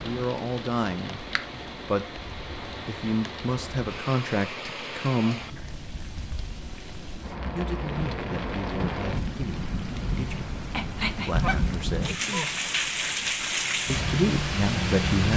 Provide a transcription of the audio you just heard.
We are all dying. But if you must have a contract to come... You didn't know that we were all here, did you? Black Panther said. It's true, now that you have